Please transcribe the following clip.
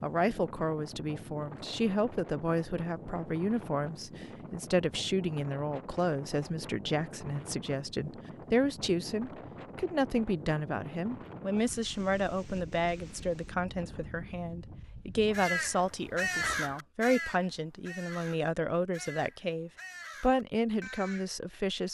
A rifle corps was to be formed. She hoped that the boys would have proper uniforms, instead of shooting in their old clothes, as Mr. Jackson had suggested. There was Tewson. Could nothing be done about him? When Mrs. Shimerda opened the bag and stirred the contents with her hand, it gave out a salty, earthy smell, very pungent even among the other odors of that cave. But in had come this officious